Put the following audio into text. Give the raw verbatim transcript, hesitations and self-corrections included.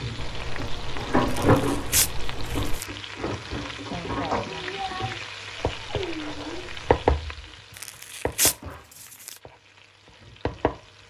(no speech)